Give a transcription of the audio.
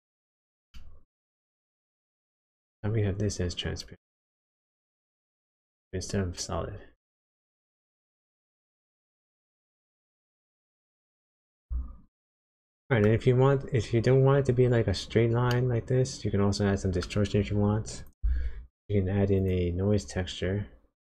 And we have this as transparent instead of solid. Alright, and if you don't want it to be like a straight line like this, you can also add some distortion if you want. You can add in a noise texture.